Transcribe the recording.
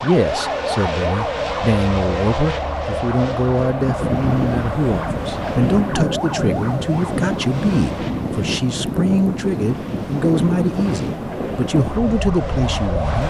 "Yes," said Billy, "dang old roper. If we don't go our death for you no matter who offers. And don't touch the trigger until you've got your bead, for she's spring-triggered and goes mighty easy. But you hold her to the place you want her,